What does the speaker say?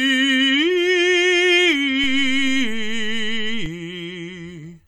(no speech)